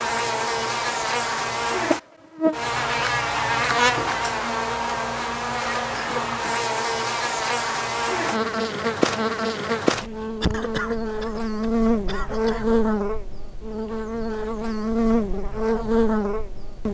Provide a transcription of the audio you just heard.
(no speech)